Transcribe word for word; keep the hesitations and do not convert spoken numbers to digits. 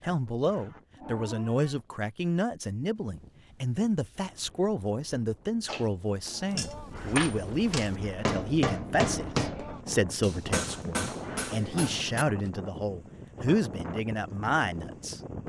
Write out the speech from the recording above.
Down below, there was a noise of cracking nuts and nibbling, and then the fat squirrel voice and the thin squirrel voice sang. "We will leave him here till he confesses," said Silvertail Squirrel, and he shouted into the hole, "Who's been digging up my nuts?"